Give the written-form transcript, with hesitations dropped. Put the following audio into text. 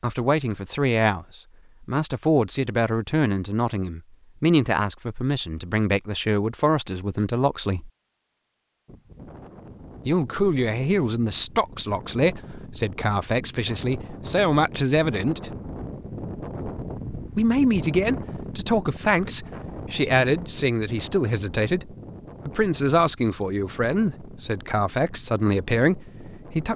After waiting for 3 hours, Master Ford set about a return into Nottingham, meaning to ask for permission to bring back the Sherwood Foresters with him to Locksley. "You'll cool your heels in the stocks, Locksley," said Carfax viciously. "So much is evident." "We may meet again, to talk of thanks," she added, seeing that he still hesitated. "The Prince is asking for you, friend," said Carfax, suddenly appearing. He tucked